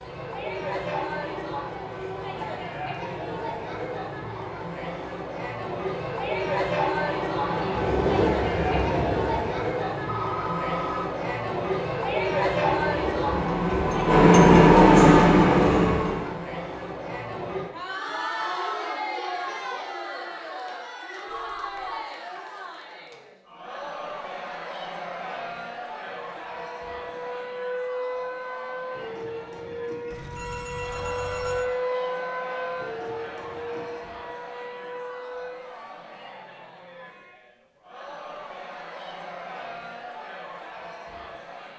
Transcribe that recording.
(no speech)